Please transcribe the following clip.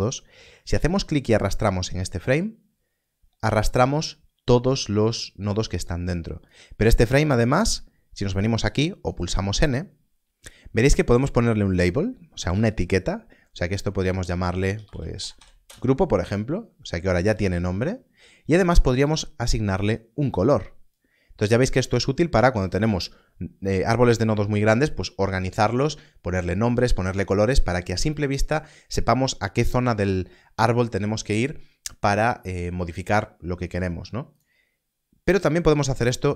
Si hacemos clic y arrastramos en este frame, arrastramos todos los nodos que están dentro. Pero este frame, además, si nos venimos aquí o pulsamos N, veréis que podemos ponerle un label, o sea, una etiqueta. O sea, que esto podríamos llamarle, pues, grupo, por ejemplo. O sea, que ahora ya tiene nombre. Y además podríamos asignarle un color. Entonces ya veis que esto es útil para cuando tenemos árboles de nodos muy grandes, pues organizarlos, ponerle nombres, ponerle colores, para que a simple vista sepamos a qué zona del árbol tenemos que ir para modificar lo que queremos, ¿no? Pero también podemos hacer esto